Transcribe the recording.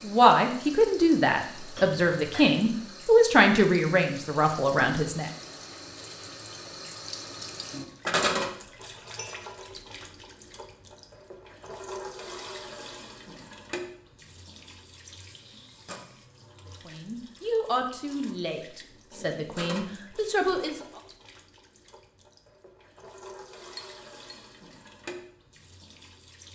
"Why, he couldn't do that," observed the King, who was trying to rearrange the ruffle around his neck. "Queen, you are too late," said the Queen. "The trouble is..."